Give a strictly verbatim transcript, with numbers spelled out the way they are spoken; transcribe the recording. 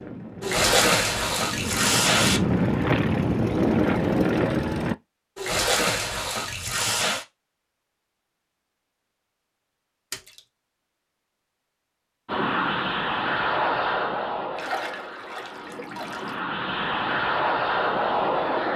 (no speech)